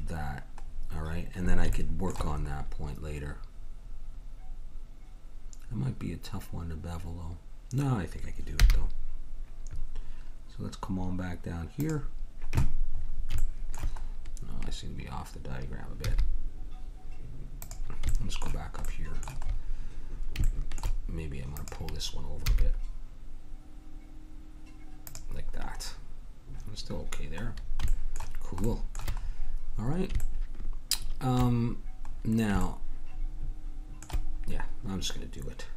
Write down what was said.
that. All right, and then I could work on that point later. It might be a tough one to bevel though. No, I think I could do it though. So let's come on back down here. Oh, I seem to be off the diagram a bit. Let's go back up here. Maybe I'm going to pull this one over a bit. Like that. I'm still okay there. Cool. All right. Now, yeah, I'm just going to do it.